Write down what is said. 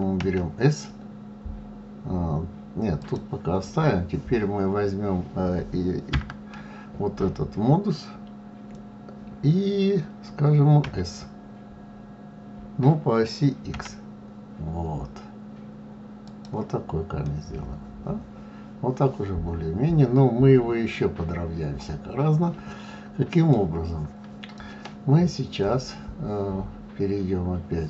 Мы берем S. Нет, тут пока оставим. Теперь мы возьмем вот этот модус и скажем S. Ну, по оси X. Вот. Вот такой камень сделаем. Да? Вот так уже более-менее. Но мы его еще подровняем всяко-разно. Каким образом? Мы сейчас перейдем опять